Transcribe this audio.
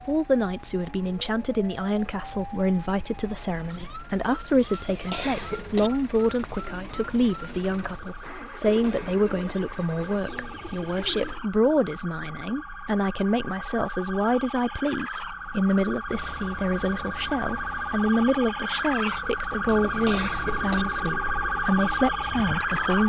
All the knights who had been enchanted in the Iron Castle were invited to the ceremony, and after it had taken place, Long, Broad and Quickeye took leave of the young couple, saying that they were going to look for more work. "Your worship, Broad is my name, and I can make myself as wide as I please. In the middle of this sea there is a little shell, and in the middle of the shell is fixed a gold ring, sound asleep." And they slept sound the whole